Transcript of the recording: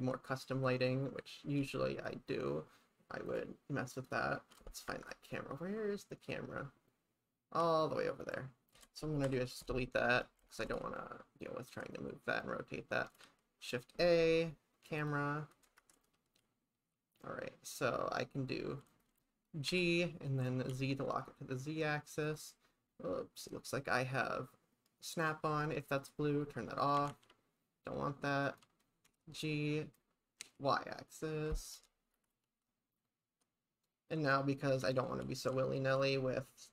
more custom lighting, which usually I do, I would mess with that. Let's find that camera. Where is the camera? All the way over there. So what I'm going to do is just delete that, because I don't want to deal with trying to move that and rotate that. Shift A, camera. Alright, so I can do G and then Z to lock it to the Z axis. Oops, it looks like I have snap on. If that's blue, turn that off. Don't want that. G, Y axis. And now, because I don't want to be so willy-nilly with